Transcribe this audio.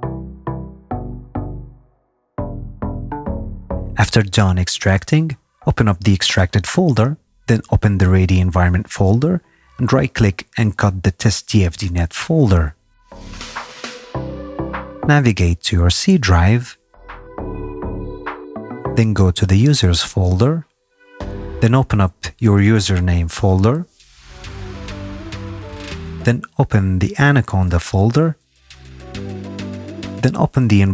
After done extracting, open up the extracted folder, then open the Ready Environment folder and right-click and cut the test.tfdnet folder. Navigate to your C drive, then go to the Users folder, then open up your username folder, then open the Anaconda folder, then open the